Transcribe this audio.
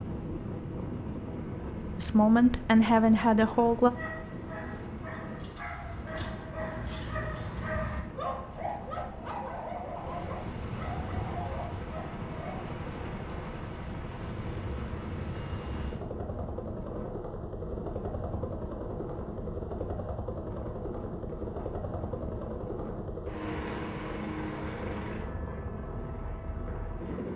this moment and haven't had a whole glass.